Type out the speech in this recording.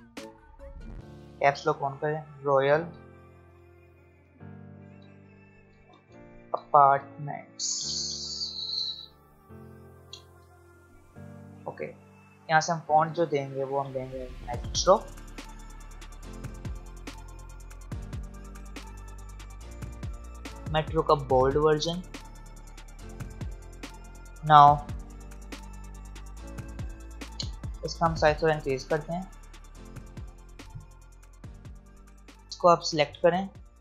Caps lock on करें। Royal apartments, okay. यहाँ से हम फॉन्ट जो देंगे वो हम देंगे मेट्रो। मेट्रो का बोल्ड वर्जन। नाउ इसका हम साइज थोड़ा इंक्रीज करते हैं। इसको आप सिलेक्ट करें,